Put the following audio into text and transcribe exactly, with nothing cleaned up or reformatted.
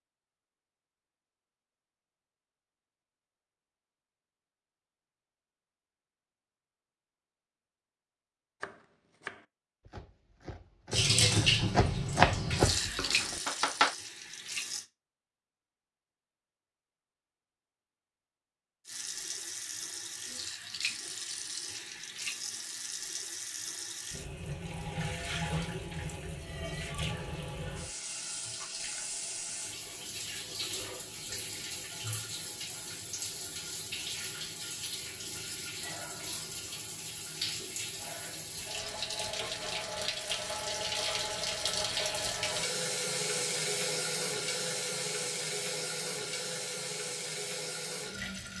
(no speech)